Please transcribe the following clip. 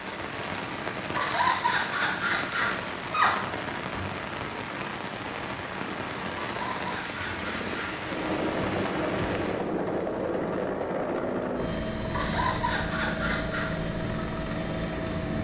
(no speech)